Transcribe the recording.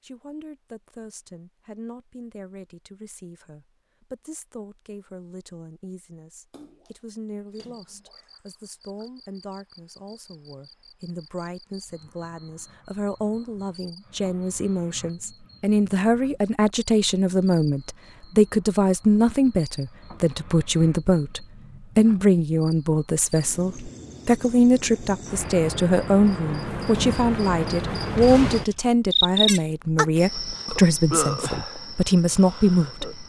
She wondered that Thurston had not been there ready to receive her, but this thought gave her little uneasiness. It was nearly lost, as the storm and darkness also were, in the brightness and gladness of her own loving, generous emotions. And in the hurry and agitation of the moment, they could devise nothing better than to put you in the boat and bring you on board this vessel. Pecorina tripped up the stairs to her own room, which she found lighted, warmed and attended by her maid, Maria. "Doctor has been sent for, but he must not be moved.